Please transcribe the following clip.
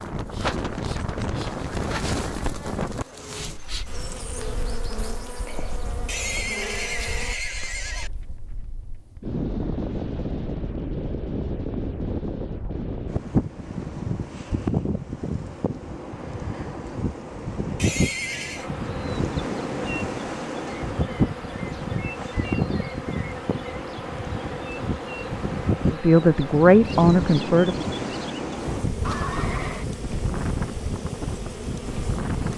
Feel that the great honor conferred